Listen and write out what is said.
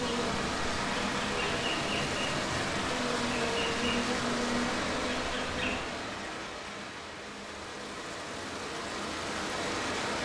(no speech)